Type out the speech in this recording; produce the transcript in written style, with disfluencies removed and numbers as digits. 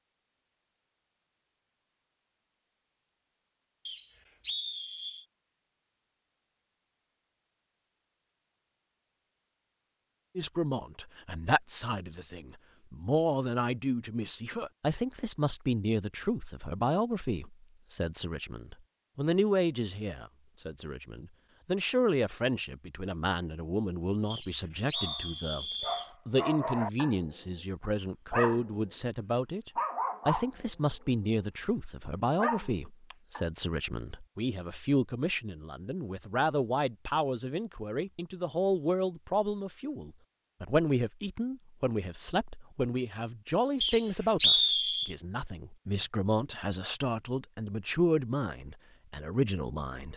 Miss Grammont, and that side of the thing, more than I do to Miss Seyffert." "I think this must be near the truth of her biography," said Sir Richmond. "When the new age is here," said Sir Richmond, "then surely a friendship between a man and a woman will not be subjected to the inconveniences your present code would set about it." "I think this must be near the truth of her biography," said Sir Richmond. "We have a fuel commission in London with rather wide powers of inquiry into the whole world problem of fuel. But when we have eaten, when we have slept, when we have jolly things about us, it is nothing." "Miss Grammont has a startled and matured mind, an original mind."